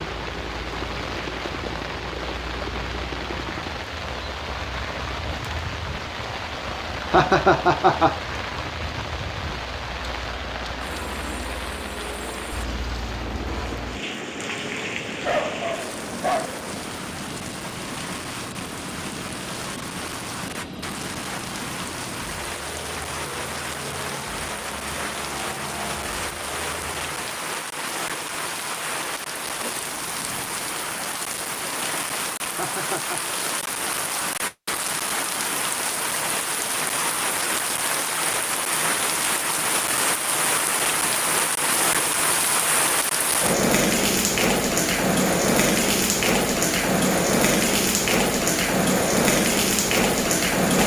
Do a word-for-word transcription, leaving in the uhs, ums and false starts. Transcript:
(no speech)